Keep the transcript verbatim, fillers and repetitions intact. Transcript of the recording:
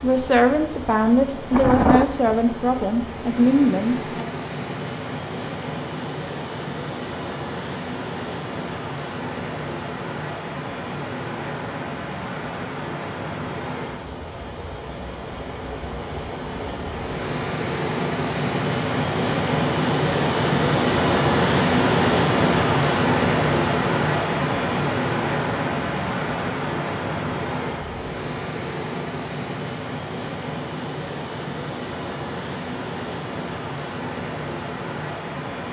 Where servants abounded, there was no servant problem, as in England.